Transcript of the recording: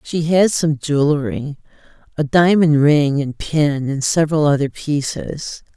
She had some jewelry, a diamond ring and pin and several other pieces.